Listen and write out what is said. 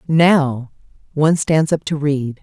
Now, one stands up to read.